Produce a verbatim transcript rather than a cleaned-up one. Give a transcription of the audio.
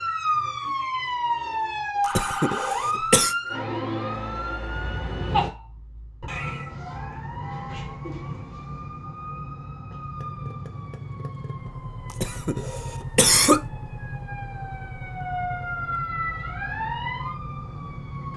(no speech)